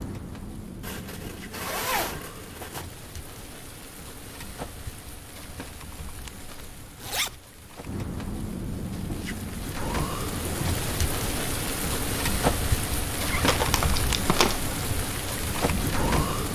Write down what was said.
(no speech)